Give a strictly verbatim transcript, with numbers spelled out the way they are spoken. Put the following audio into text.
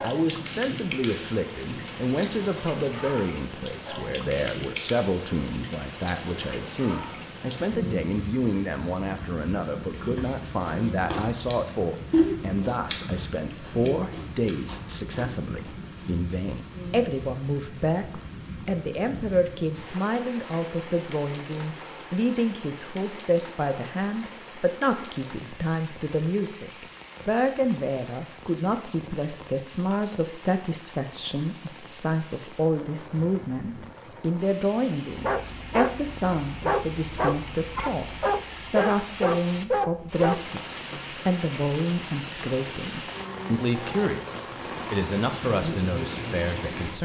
I was sensibly afflicted, and went to the public burying place, where there were several tombs like that which I had seen. I spent the day in viewing them one after another, but could not find that I sought for, and thus I spent four days successively in vain. Everyone moved back, and the emperor came smiling out of the drawing room, leading his hostess by the hand, but not keeping time to the music. Berg and Vera could not repress their smiles of satisfaction at the sight of all this movement in their drawing room, at the sound of the dismounted talk, the rustling of dresses, and the bowing and scraping. Simply curious. It is enough for us to notice affairs that concern